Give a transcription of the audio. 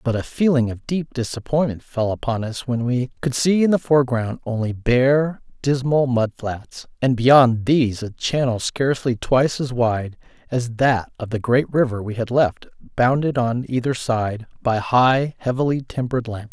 but a feeling of deep disappointment fell upon us when we could see in the foreground only bare, dismal mudflats, and beyond these a channel scarcely twice as wide as that of the great river we had left, bounded on either side by high, heavily timbered land.